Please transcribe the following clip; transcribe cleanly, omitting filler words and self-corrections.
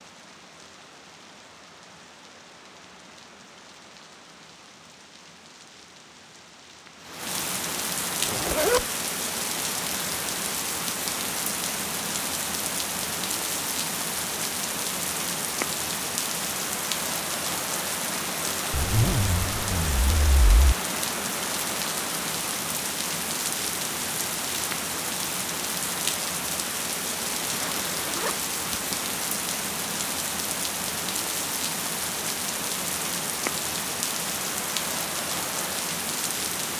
(no speech)